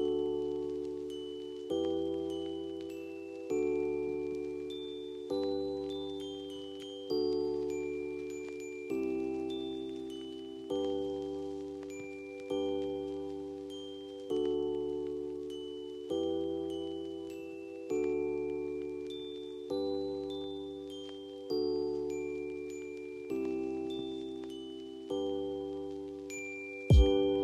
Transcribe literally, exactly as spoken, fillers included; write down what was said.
(no speech)